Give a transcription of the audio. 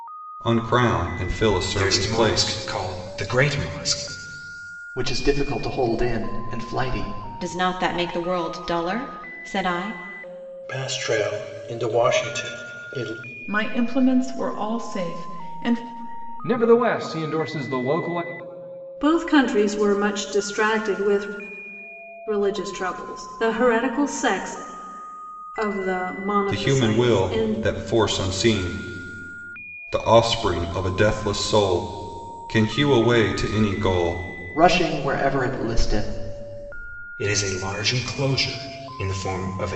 uncrown and fill a servant's place. Called the Great Mosque, which is difficult to hold in and flighty. Does not that make the world duller? Said I. Pass trail into Washington. My implements were all safe, and nevertheless he endorses the local. Both countries were much distracted with religious troubles. The heretical sects of the monophysite, the human will, that force unseen, the offspring of a deathless soul, can hew a way to any goal, rushing wherever it listeth. It is a large enclosure in the form of